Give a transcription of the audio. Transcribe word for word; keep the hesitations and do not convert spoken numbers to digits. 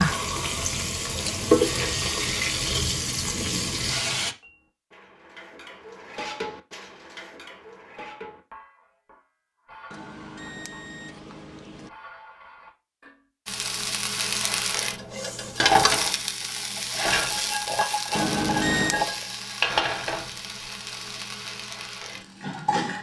(no speech)